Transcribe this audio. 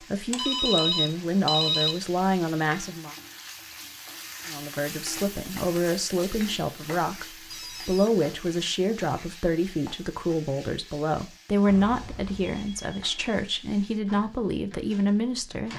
A few feet below him, Lynn Oliver was lying on a massive moss, on the verge of slipping over a sloping shelf of rock, below which was a sheer drop of 30 feet to the cruel boulders below. They were not adherents of his church, and he did not believe that even a minister